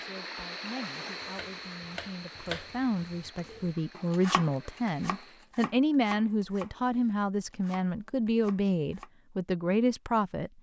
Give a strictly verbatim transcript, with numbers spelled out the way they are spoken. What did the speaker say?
With as many who outwardly maintained a profound respect for the original ten, that any man whose wit taught him how this commandment could be obeyed with the greatest profit